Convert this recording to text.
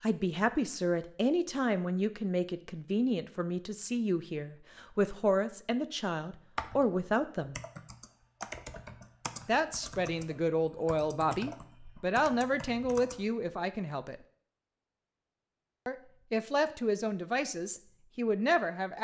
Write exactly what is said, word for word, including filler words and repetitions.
"I'd be happy, sir, at any time when you can make it convenient for me to see you here, with Horace and the child, or without them." "That's spreading the good old oil, Bobby, but I'll never tangle with you if I can help it." If left to his own devices, he would never have